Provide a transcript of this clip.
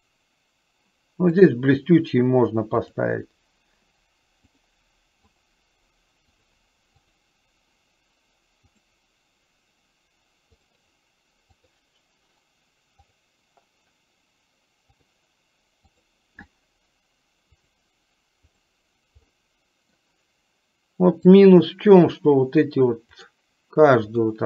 Вот здесь блестючий можно поставить. Вот минус в чем, что вот эти вот каждую